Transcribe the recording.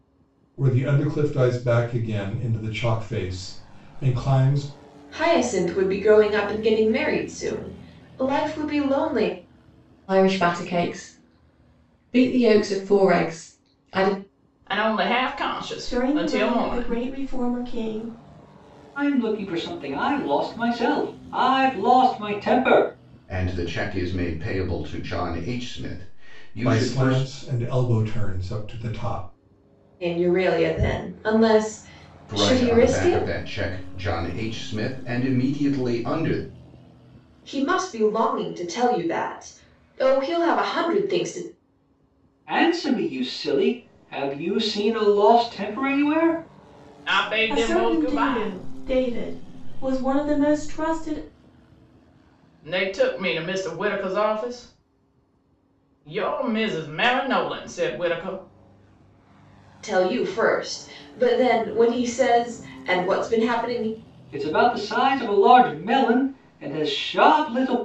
where the undercliff dives back again into the chalk face and climbs. Hyacinth would be growing up and getting married soon. Life would be lonely. Irish batter cakes. Beat the yolks of 4 eggs. And only half conscious until morning. The great reformer king. I'm looking for something I've lost myself. I've lost my temper. And the check is made payable to John H. Smith. By slants and elbow turns up to the top. In Euralia then, unless... Should he risk it? Of that check, John H. Smith, and immediately under. He must be longing to tell you that. Oh, he'll have 100 things to... Answer me, you silly. Have you seen a lost temper anywhere? I bade them both goodbye. David was one of the most trusted... They took me to Mr. Whitaker's office. You're Mrs. Mary Nolan, said Whitaker. Tell you first, but then when he says, and what's been happening? It's about the size of a large melon and has sharp little